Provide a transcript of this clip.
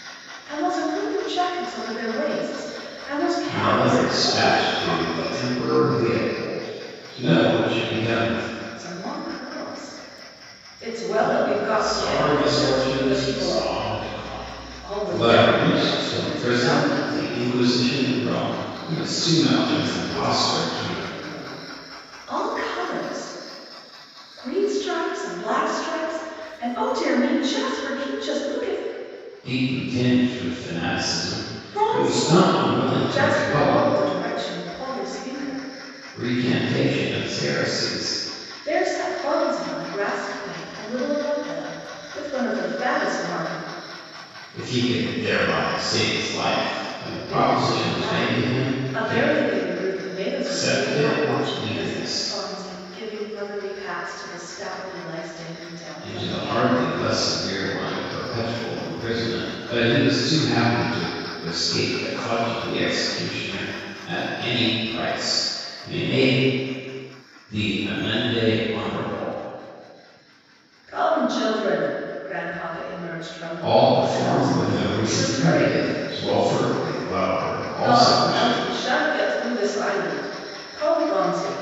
and was included jackets over their waists, and was carried dispatched to the Emperor Leopold to know what should be done with some long curls. It's well that we've got sorry misfortunes the letter reached the prison of the Inquisition in Rome, who was soon out as an imposter. All colors. Green stripes and black stripes, and oh dear me, Jasper, can you just look at it? Deeply tinged with fanaticism, he was not unwilling to follow the direction of Paul's finger. Recantation of heresies. There's that bones on the grass plate, a little above them, with one of the fattest markings. If he could thereby save his life, and the proposition was made to him, a very big group of natives accepted it watching eagerness. Giving brotherly pats to the stoutly life-stained contempt. Into the hardly less severe one of perpetual imprisonment, but he was too happy to escape the clutch of the executioner at any price. He made the amende honorable. Come, children. Grandpapa emerged from all the forms with no reason credited to Walford and Lauer also. Shall get through this island. Call Bronzy.